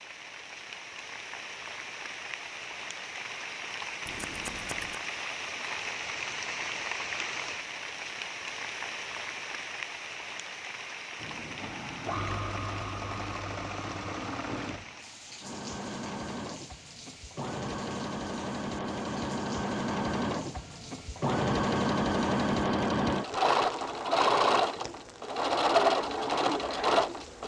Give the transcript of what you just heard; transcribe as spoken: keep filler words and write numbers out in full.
(no speech)